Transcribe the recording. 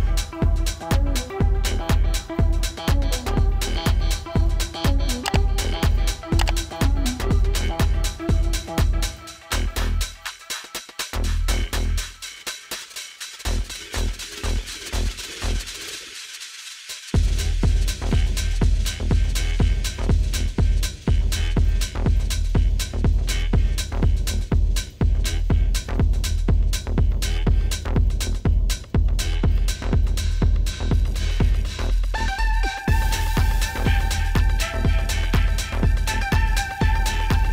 (no speech)